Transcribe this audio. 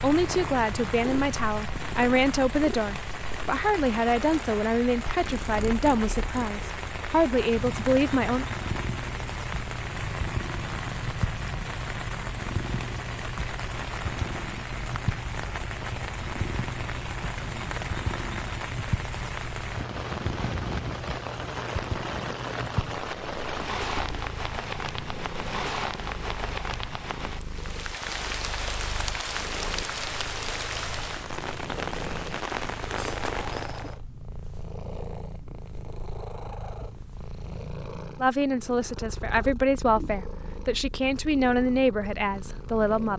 Only too glad to abandon my tower, I ran to open the door, but hardly had I done so when I remained petrified and dumb with surprise, hardly able to believe my own... loving and solicitous for everybody's welfare, that she came to be known in the neighborhood as the Little Mother.